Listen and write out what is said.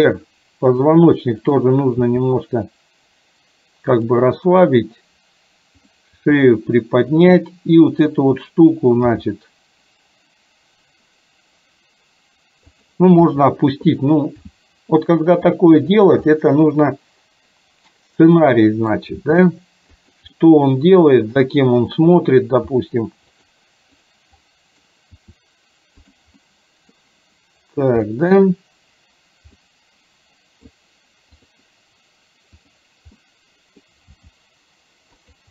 Позвоночник тоже нужно немножко как бы расслабить, шею приподнять и вот эту вот штуку, значит, ну, можно опустить. Ну, вот когда такое делать, это нужно сценарий, значит, да, что он делает, за кем он смотрит, допустим. Так, да.